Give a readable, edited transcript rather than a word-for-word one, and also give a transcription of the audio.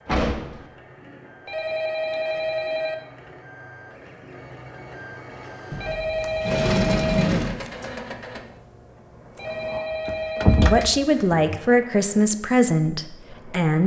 What she would like for a Christmas present, and